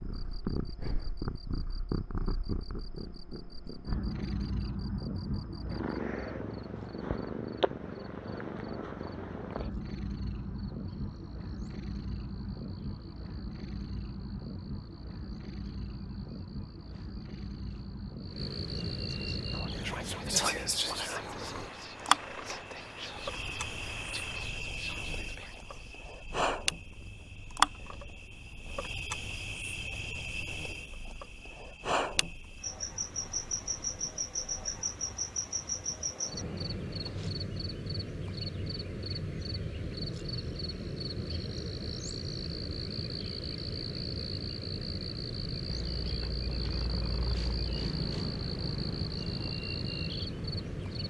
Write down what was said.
(no speech)